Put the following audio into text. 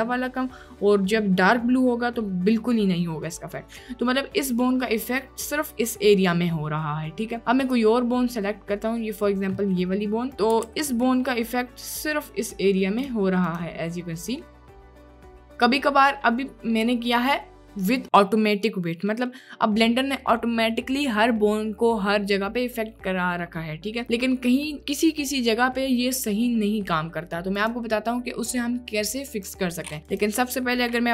वाला कम, और जब डार्क ब्लू होगा तो बिल्कुल ही नहीं होगा इसका इफेक्ट। तो मतलब इस बोन का इफेक्ट सिर्फ इस एरिया में हो रहा है, ठीक है। अब मैं कोई और बोन सेलेक्ट करता हूँ, ये फॉर एग्जांपल ये वाली बोन, तो इस बोन का इफेक्ट सिर्फ इस एरिया में हो रहा है एज यू कैन सी। कभी कभार अभी मैंने किया है विद ऑटोमेटिक वेट, मतलब अब ब्लेंडर ने ऑटोमेटिकली हर बोन को हर जगह पे इफेक्ट करा रखा है, ठीक है। लेकिन कहीं किसी जगह पे ये सही नहीं काम करता, तो मैं आपको बताता हूँ कि उसे हम कैसे फिक्स कर सकते हैं। लेकिन सबसे पहले अगर मैं